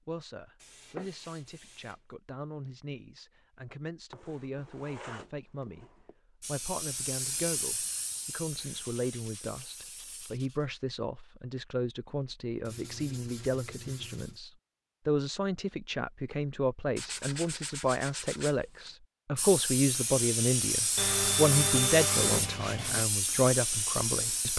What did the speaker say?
Well, sir, when this scientific chap got down on his knees and commenced to pour the earth away from the fake mummy, my partner began to gurgle. The contents were laden with dust, but he brushed this off and disclosed a quantity of exceedingly delicate instruments. There was a scientific chap who came to our place and wanted to buy Aztec relics. Of course we used the body of an Indian, one who'd been dead for a long time and was dried up and crumbling.